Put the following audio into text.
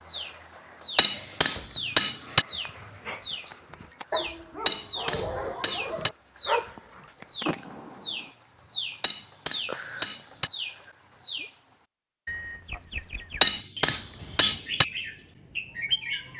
(no speech)